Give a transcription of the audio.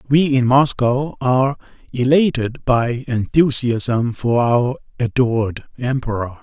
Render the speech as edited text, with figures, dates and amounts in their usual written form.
We in Moscow are elated by enthusiasm for our adored emperor.